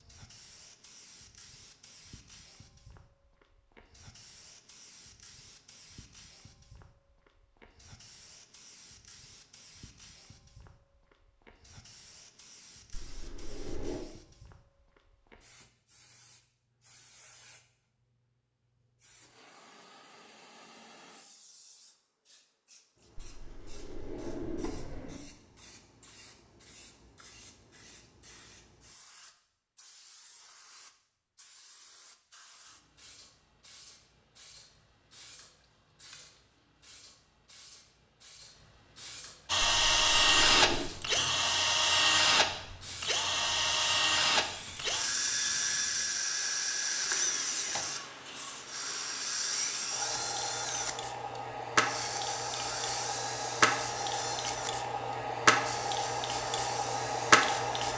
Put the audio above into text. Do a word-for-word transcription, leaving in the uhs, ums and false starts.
(no speech)